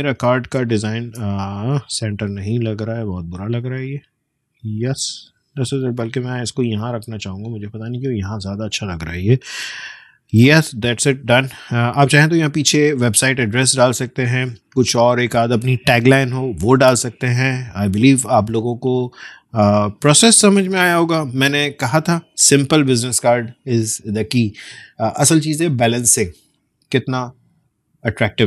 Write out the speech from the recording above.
मेरा कार्ड का design centre नहीं लग रहा है, बहुत बुरा लग रहा है ये। यस दिस इज इट, बल्कि मैं इसको यहाँ रखना चाहूँगा, मुझे पता नहीं क्यों यहाँ ज़्यादा अच्छा लग रहा है ये। Yes that's it done. आप चाहें तो यहाँ पीछे वेबसाइट एड्रेस डाल सकते हैं, कुछ और एक आध अपनी टैगलाइन हो वो डाल सकते हैं। आई बिलीव आप लोगों को प्रोसेस समझ में आया होगा। मैंने कहा था simple business card is the key. असल चीज़ है बैलेंसिंग, कितना अट्रैक्टिव